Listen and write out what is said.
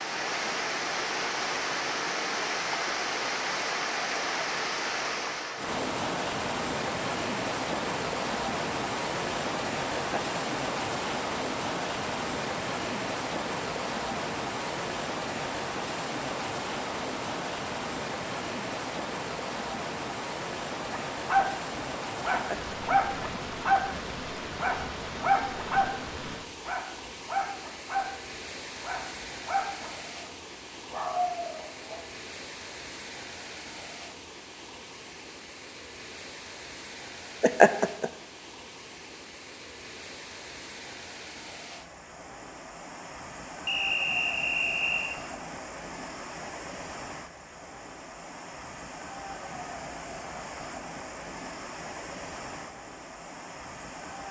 (no speech)